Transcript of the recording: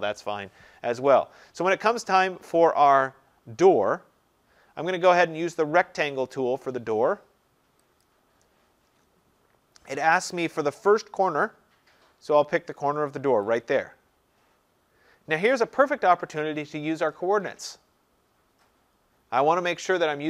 That's fine as well. So when it comes time for our door, I'm going to go ahead and use the rectangle tool for the door. It asks me for the first corner, so I'll pick the corner of the door right there. Now here's a perfect opportunity to use our coordinates. I want to make sure that I'm using